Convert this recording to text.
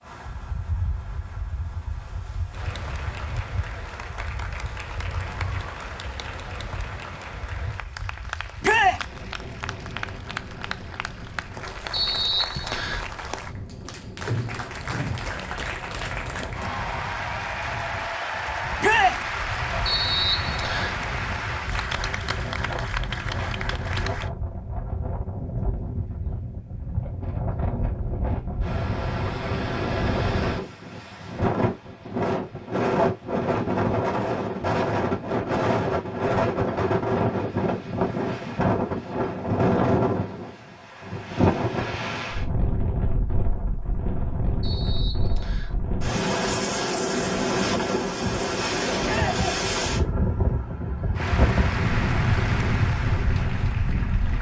(no speech)